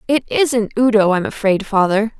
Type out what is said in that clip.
It isn't Udo, I'm afraid, Father.